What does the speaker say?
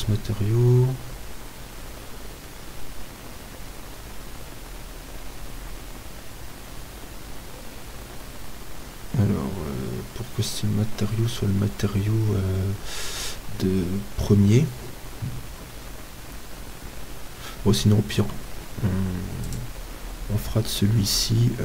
Matériaux. Alors, pour que ce matériau soit le matériau de premier. Bon, sinon, pire, on fera de celui-ci